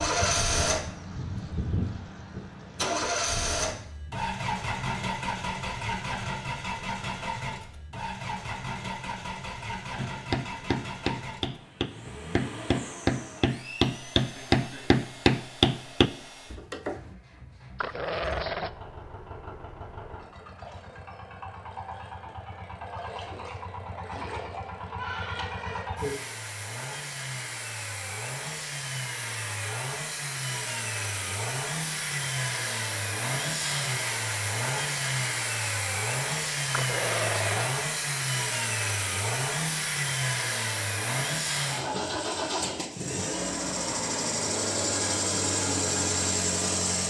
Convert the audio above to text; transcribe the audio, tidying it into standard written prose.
(no speech)